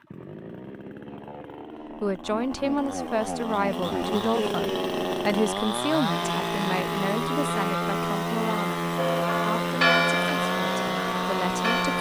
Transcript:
who had joined him on his first arrival at Udolpho, and whose concealment had been made known to the Senate by Count Morano after the unsuccessful attempt of the letter of